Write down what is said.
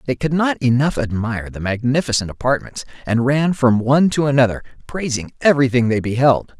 They could not enough admire the magnificent apartments, and ran from one to another, praising everything they beheld.